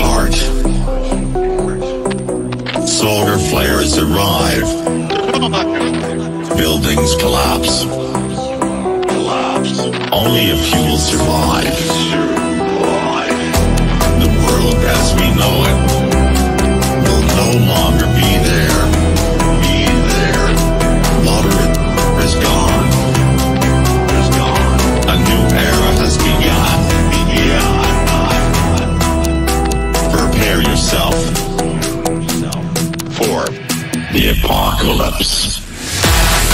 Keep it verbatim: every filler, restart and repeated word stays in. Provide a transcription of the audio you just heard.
art. Solar flares arrive. Buildings collapse. Only a few will survive. The world as we know it will no longer be there. Be there. Water is gone. Is gone. A new era has begun. Begun. Prepare yourself for the apocalypse.